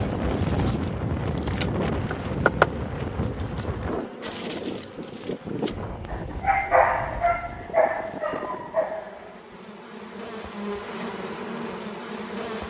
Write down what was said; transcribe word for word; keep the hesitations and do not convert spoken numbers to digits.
(no speech)